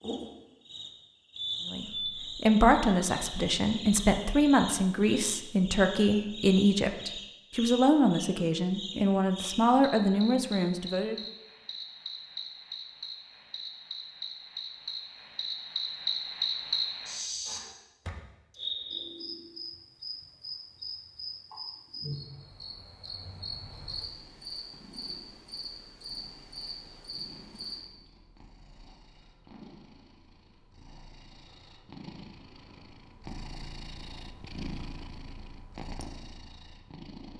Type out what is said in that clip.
embarked on this expedition and spent 3 months in Greece, in Turkey, in Egypt. She was alone on this occasion, in one of the smaller of the numerous rooms devoted.